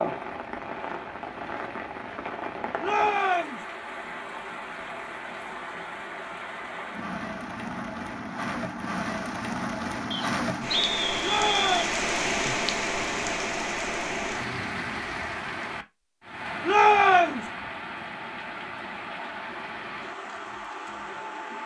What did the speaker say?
(no speech)